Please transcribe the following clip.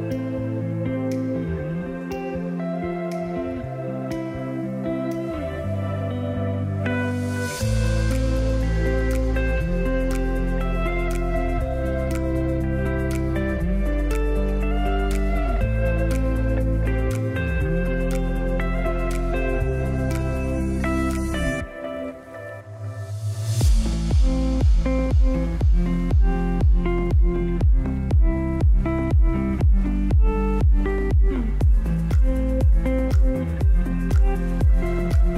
(no speech)